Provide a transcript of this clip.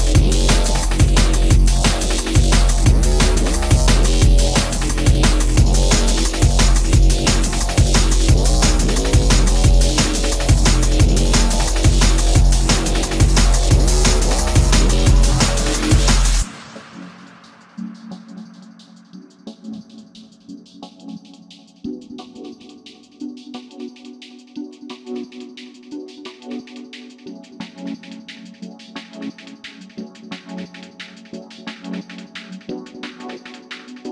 (no speech)